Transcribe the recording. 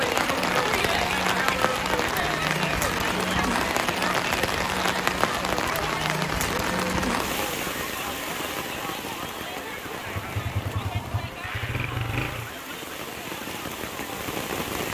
(no speech)